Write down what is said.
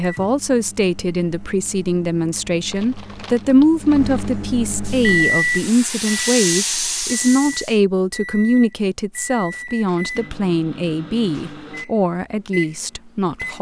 I have also stated in the preceding demonstration that the movement of the piece A of the incident wave is not able to communicate itself beyond the plane AB, or at least not